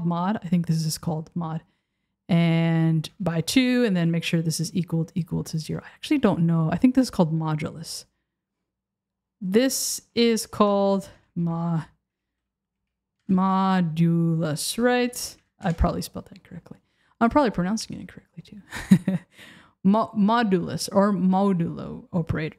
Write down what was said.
mod. I think this is called mod. And by 2, and then make sure this is equal to 0. I actually don't know. I think this is called modulus. This is called modulus, right? I probably spelled that incorrectly. I'm probably pronouncing it incorrectly too. Modulus or modulo operator.